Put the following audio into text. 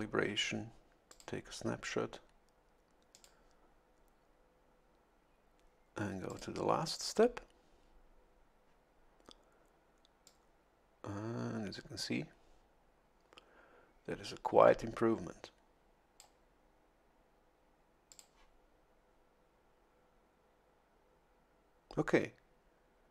calibration, take a snapshot, and go to the last step. And as you can see, that is a quite improvement. Okay,